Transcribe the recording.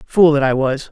Fool that I was.